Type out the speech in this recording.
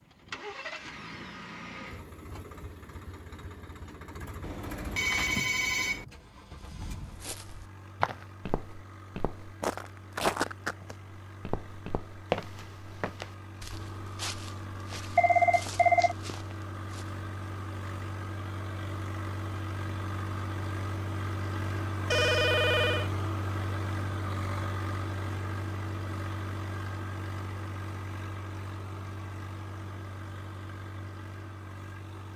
(no speech)